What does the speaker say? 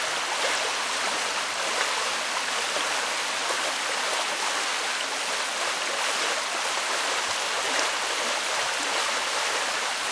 (no speech)